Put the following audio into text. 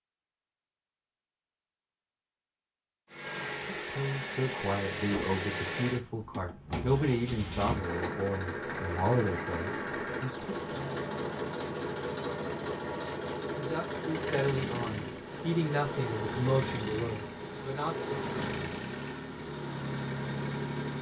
So quietly over the beautiful cart. Nobody even saw her or the holiday clothes. The ducks flew steadily on, heeding nothing of the commotion below, but not so.